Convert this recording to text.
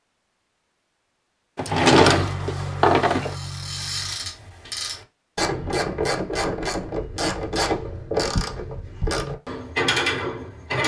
(no speech)